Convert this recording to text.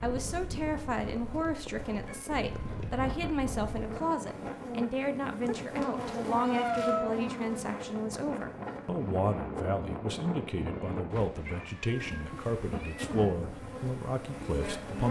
I was so terrified and horror-stricken at the sight that I hid myself in a closet and dared not venture out till long after the bloody transaction was over. A watered valley was indicated by the wealth of vegetation that carpeted its floor and the rocky cliffs upon